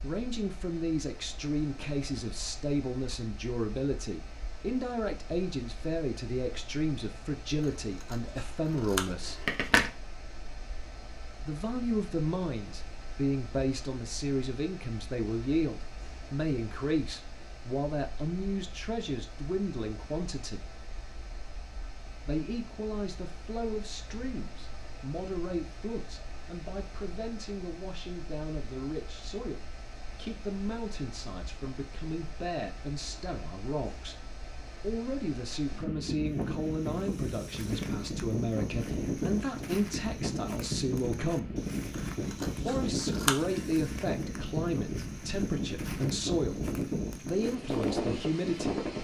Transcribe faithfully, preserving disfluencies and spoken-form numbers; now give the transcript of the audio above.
Ranging from these extreme cases of stableness and durability, indirect agents vary to the extremes of fragility and ephemeralness. The value of the mines, being based on the series of incomes they will yield, may increase, while their unused treasures dwindle in quantity. They equalise the flow of streams, moderate floods, and by preventing the washing down of the rich soil, keep the mountainsides from becoming bare and sterile rocks. Already the supremacy in coal and iron production has passed to America, and that in textiles soon will come. Forests greatly affect climate, temperature and soil. They influence the humidity,